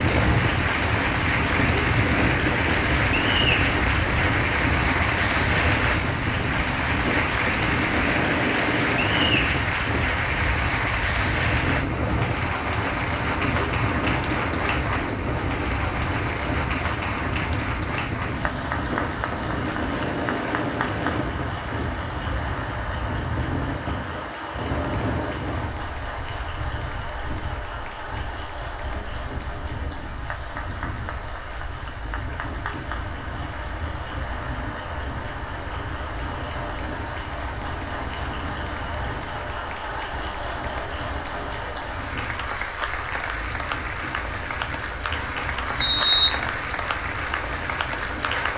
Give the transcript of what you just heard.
(no speech)